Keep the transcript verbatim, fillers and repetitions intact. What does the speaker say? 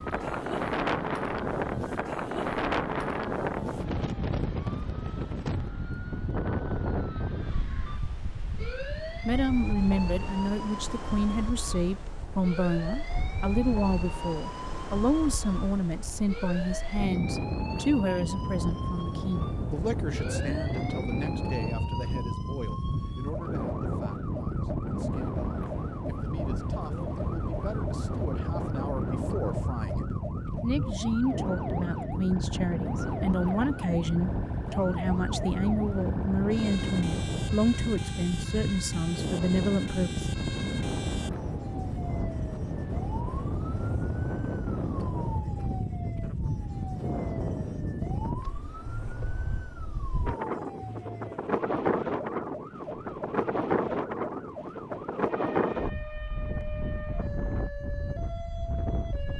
Madame remembered a note which the Queen had received from Boehmer a little while before, along with some ornaments sent by his hands to her as a present from the King. The liquor should stand until the next day after the head is boiled, in order to have the fat rise and skinned off. If the meat is tough, it will be better to stew it half an hour before frying it. Next, Jean talked about the Queen's charities, and on one occasion told how much the amiable Marie Antoinette longed to expend certain sums for benevolent purposes.